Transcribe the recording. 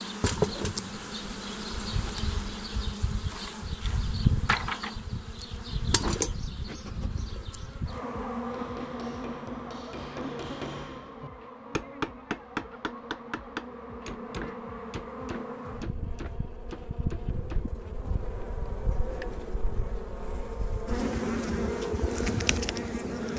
(no speech)